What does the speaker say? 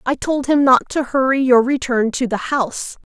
I told him not to hurry your return to the house.